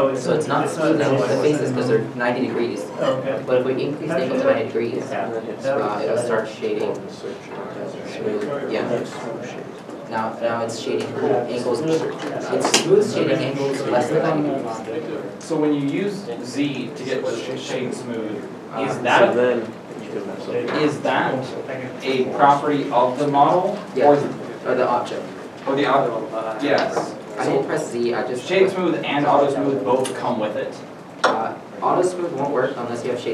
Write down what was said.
So it's not smooth now with the faces because they're 90 degrees. Okay. But if we increase the angle to 90 degrees, it'll start shading smooth. Yeah. Now it's shading angles. It's smooth shading angles less than 90 degrees. So when you use Z to get the shade smooth, is that a property of the model? Yeah. Or the object? Or the object? Yes. I didn't press Z. I just shade smooth and auto smooth both come with it. Auto smooth won't work unless you have shade